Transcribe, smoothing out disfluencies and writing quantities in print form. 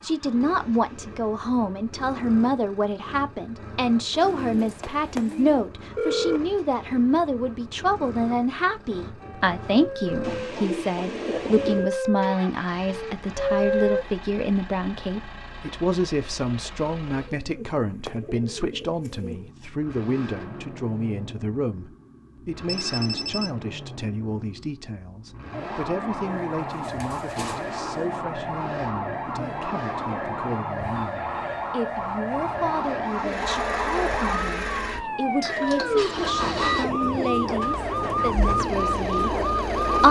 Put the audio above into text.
She did not want to go home and tell her mother what had happened and show her Miss Patton's note, for she knew that her mother would be troubled and unhappy. "I thank you," he said, looking with smiling eyes at the tired little figure in the brown cape. It was as if some strong magnetic current had been switched on to me through the window to draw me into the room. It may sound childish to tell you all these details, but everything relating to Marguerite is so fresh in my memory that I cannot help recalling them now. If your father even should call upon him, it would create suspicion from ladies, said Miss Rosalie.